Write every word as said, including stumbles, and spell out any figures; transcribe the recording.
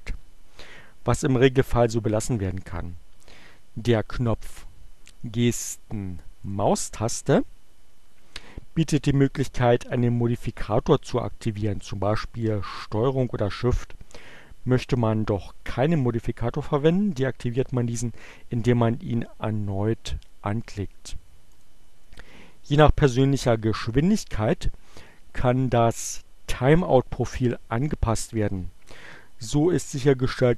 was im Regelfall so belassen werden kann. Der Knopf Gesten-Maustaste bietet die Möglichkeit, einen Modifikator zu aktivieren, zum Beispiel Steuerung oder Shift. Möchte man doch keinen Modifikator verwenden, deaktiviert man diesen, indem man ihn erneut anklickt. Je nach persönlicher Geschwindigkeit kann das Timeout-Profil angepasst werden. So ist sichergestellt,